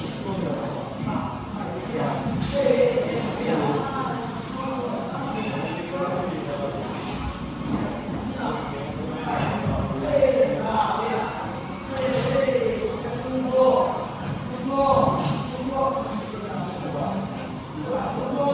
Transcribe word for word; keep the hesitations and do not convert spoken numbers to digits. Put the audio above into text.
(no speech)